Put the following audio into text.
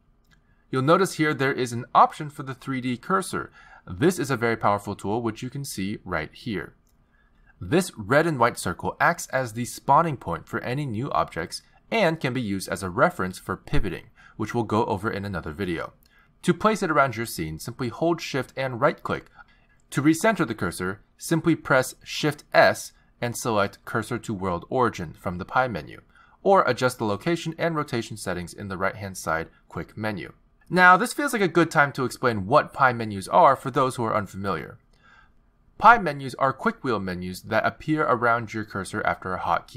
You'll notice here there is an option for the 3D cursor. This is a very powerful tool, which you can see right here. This red and white circle acts as the spawning point for any new objects and can be used as a reference for pivoting, which we'll go over in another video. To place it around your scene, simply hold Shift and right-click. To recenter the cursor, simply press Shift-S and select Cursor to World Origin from the Pie menu, or adjust the location and rotation settings in the right-hand side quick menu. Now, this feels like a good time to explain what Pie menus are for those who are unfamiliar. Pie menus are quick wheel menus that appear around your cursor after a hotkey